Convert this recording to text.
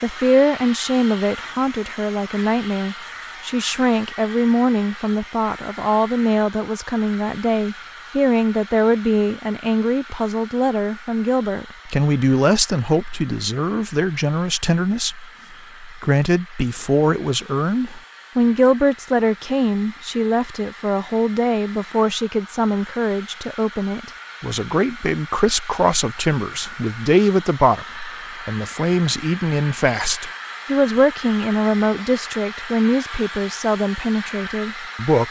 The fear and shame of it haunted her like a nightmare. She shrank every morning from the thought of all the mail that was coming that day, fearing that there would be an angry, puzzled letter from Gilbert. Can we do less than hope to deserve their generous tenderness, granted before it was earned? When Gilbert's letter came, she left it for a whole day before she could summon courage to open it. It was a great big crisscross of timbers, with Dave at the bottom, and the flames eating in fast. He was working in a remote district where newspapers seldom penetrated. The book